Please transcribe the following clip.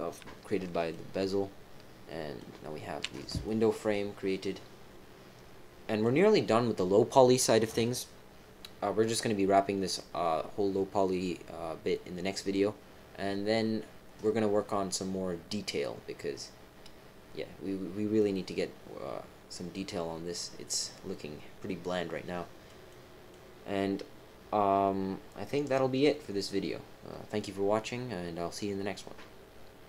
created by the bezel, and now we have these window frame created. And we're nearly done with the low poly side of things. We're just going to be wrapping this whole low poly bit in the next video, and then we're going to work on some more detail, because yeah, we really need to get some detail on this. It's looking pretty bland right now. And I think that'll be it for this video. Thank you for watching, and I'll see you in the next one.